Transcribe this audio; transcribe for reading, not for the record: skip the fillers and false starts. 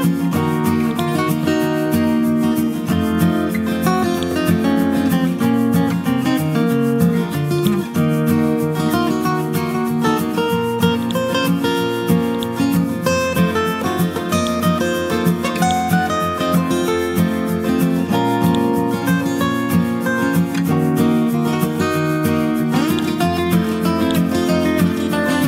(no speech)